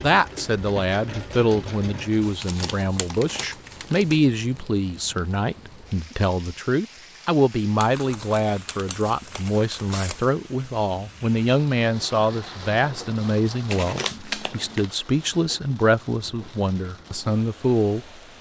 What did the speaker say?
"That," said the lad who fiddled when the Jew was in the bramble bush, "may be as you please, Sir Knight, and to tell the truth, I will be mightily glad for a drop to moisten my throat withal." When the young man saw this vast and amazing wealth, he stood speechless and breathless with wonder. Son the Fool